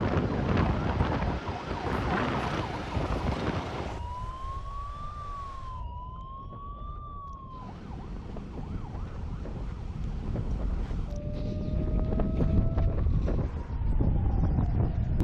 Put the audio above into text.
(no speech)